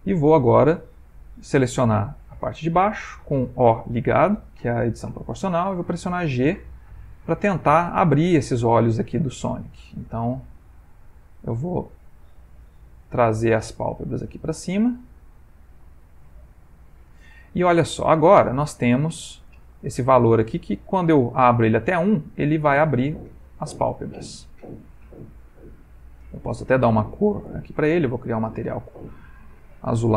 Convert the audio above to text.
E vou agora selecionar a parte de baixo com O ligado, que é a edição proporcional, e vou pressionar G para tentar abrir esses olhos aqui do Sonic. Então eu vou trazer as pálpebras aqui para cima. E olha só, agora nós temos esse valor aqui que quando eu abro ele até 1, ele vai abrir as pálpebras. Eu posso até dar uma cor aqui para ele, eu vou criar um material azulado.